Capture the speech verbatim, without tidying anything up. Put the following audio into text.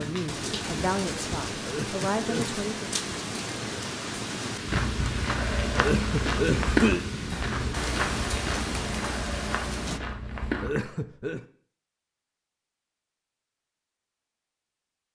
A valiant spot. Arrived on the twenty-fifth.